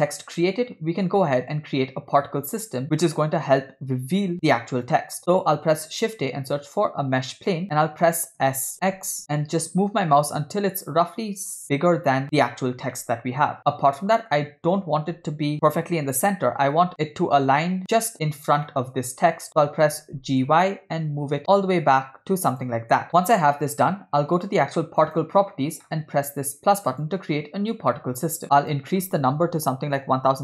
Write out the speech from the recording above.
text created, we can go ahead and create a particle system which is going to help reveal the actual text. So I'll press Shift A and search for a mesh plane, and I'll press SX and just move my mouse until it's roughly bigger than the actual text that we have. Apart from that, I don't want it to be perfectly in the center. I want it to align just in front of this text. So I'll press GY and move it all the way back to something like that. Once I have this done, I'll go to the actual particle properties and press this plus button to create a new particle system. I'll increase the number to something like 1000